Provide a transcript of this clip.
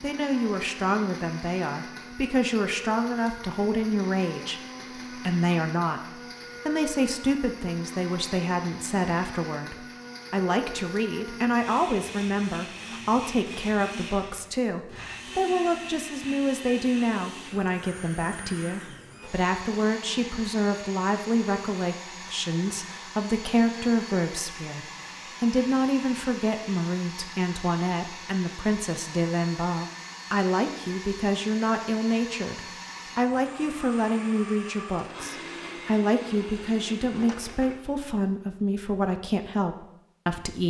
They know you are stronger than they are, because you are strong enough to hold in your rage, and they are not. And they say stupid things they wish they hadn't said afterward. I like to read, and I always remember I'll take care of the books too. They will look just as new as they do now when I give them back to you. But afterward she preserved lively recollections of the character of Robespierre, and did not even forget Marie Antoinette and the Princess de Lamballe. I like you because you're not ill-natured. I like you for letting me read your books. I like you because you don't make spiteful fun of me for what I can't help enough to eat.